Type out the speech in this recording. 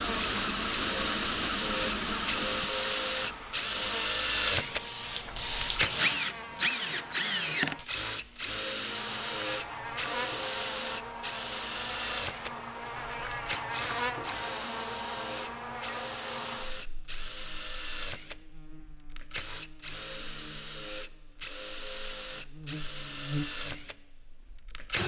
(no speech)